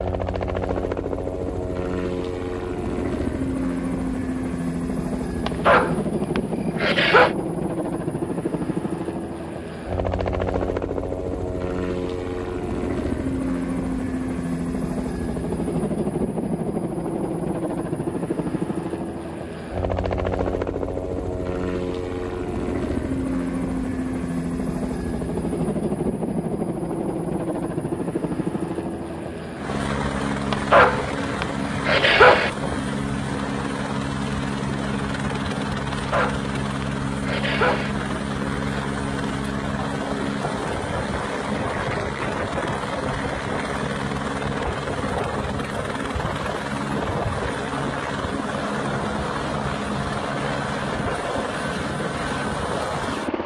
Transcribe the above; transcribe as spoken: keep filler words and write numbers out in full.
(no speech)